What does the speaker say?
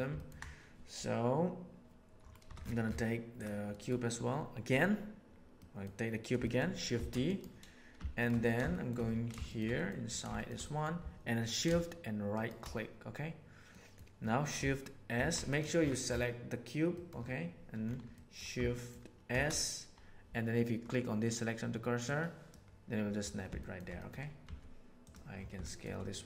them. So I'm gonna take the cube as well. Again, I take the cube again, Shift D, and then I'm going here inside this one, and then Shift and right click. Okay, now Shift S, make sure you select the cube, okay, and Shift S, and then if you click on this selection to cursor, then it will just snap it right there. Okay, I can scale this